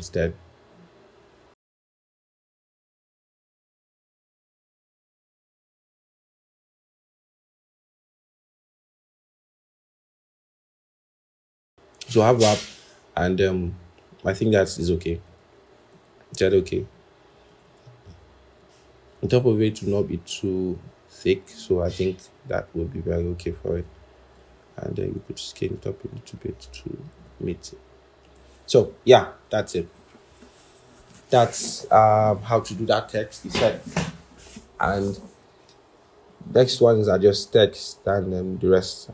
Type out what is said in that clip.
It's dead. So I have WAP, and I think that is okay. Is that okay? On top of it, will not be too thick, so I think that would be very okay for it. And then we could scale it up a little bit to meet it. So yeah, that's it. That's how to do that text, he said. And next ones are just text, and the rest